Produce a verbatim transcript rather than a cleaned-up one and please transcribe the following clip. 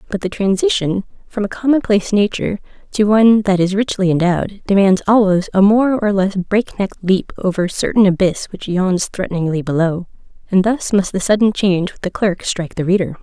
But the transition from a commonplace nature to one that is richly endowed demands always a more or less breakneck leap over a certain abyss which yawns threateningly below, and thus must the sudden change with the clerk strike the reader.